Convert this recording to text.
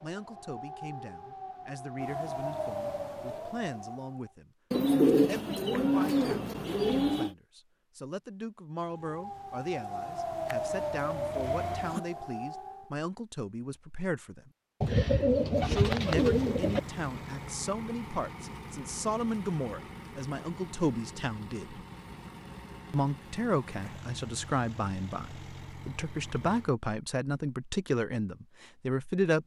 My Uncle Toby came down, as the reader has been informed, with plans along with him for every fortified town in Flanders. So let the Duke of Marlborough, or the Allies, have set down before what town they pleased, my Uncle Toby was prepared for them. Surely never did any town act so many parts since Sodom and Gomorrah as my Uncle Toby's town did. Montero cat I shall describe by and by. The Turkish tobacco pipes had nothing particular in them. They were fitted up